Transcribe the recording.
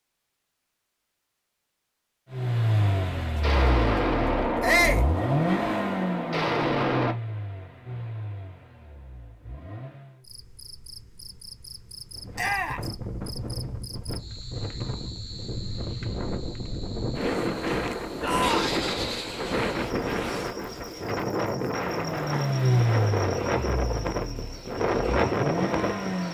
(no speech)